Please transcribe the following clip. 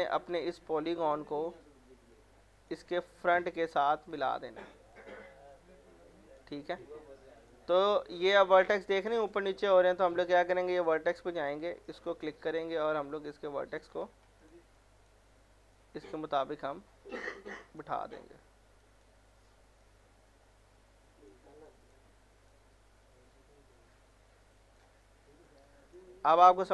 अपने इस पॉलीगॉन को इसके फ्रंट के साथ मिला देना, ठीक है। तो ये अब वर्टेक्स देख रहे हैं ऊपर नीचे हो रहे हैं, तो हम लोग क्या करेंगे, ये वर्टेक्स पे जाएंगे, इसको क्लिक करेंगे और हम लोग इसके वर्टेक्स को इसके मुताबिक हम बिठा देंगे। अब आपको